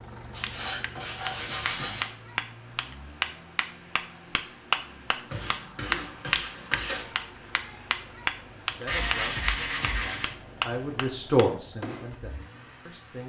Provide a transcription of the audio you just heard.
I would restore, send it like that. First thing.